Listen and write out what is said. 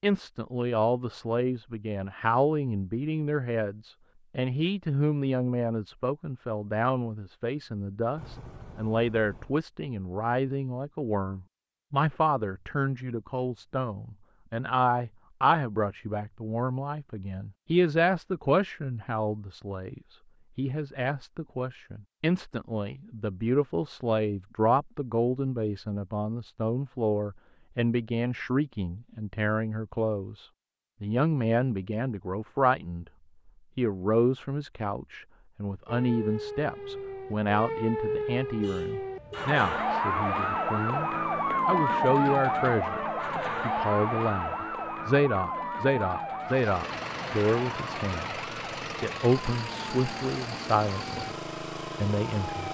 Instantly all the slaves began howling and beating their heads, and he to whom the young man had spoken fell down with his face in the dust, and lay there twisting and writhing like a worm. "My father turned you to cold stone, and I have brought you back to warm life again." "He has asked the question," howled the slaves. "He has asked the question." Instantly the beautiful slave dropped the golden basin upon the stone floor, and began shrieking and tearing her clothes. The young man began to grow frightened. He arose from his couch, and with uneven steps went out into the anteroom. "Now," said he to the queen, "I will show you our treasure." He called aloud, "Zadok, Zadok, Zadok," there with his hand. It opened swiftly and silently, and they entered.